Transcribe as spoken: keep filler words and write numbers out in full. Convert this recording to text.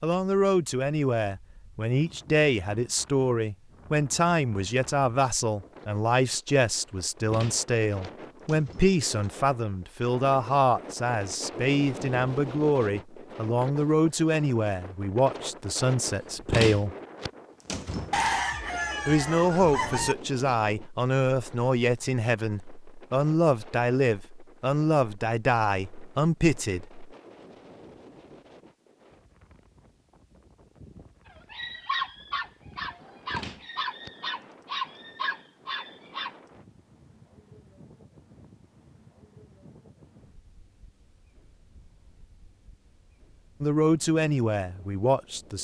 along the road to anywhere, when each day had its story, when time was yet our vassal, and life's jest was still unstale, when peace unfathomed filled our hearts as, bathed in amber glory, along the road to anywhere we watched the sunsets pale. There is no hope for such as I, on earth nor yet in heaven. Unloved I live, unloved I die, unpitied. On the road to anywhere we watched the